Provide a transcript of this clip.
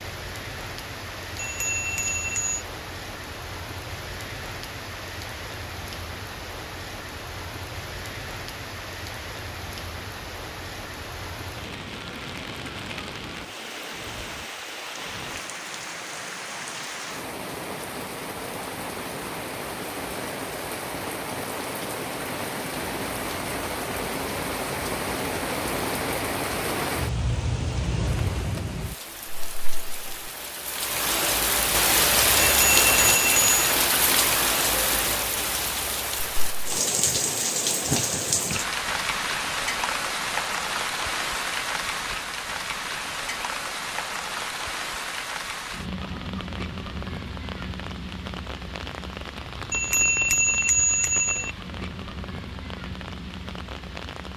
(no speech)